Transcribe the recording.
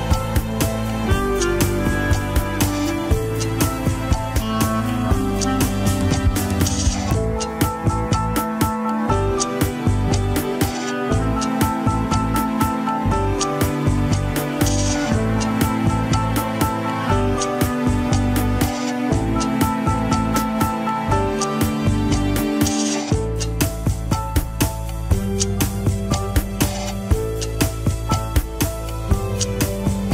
(no speech)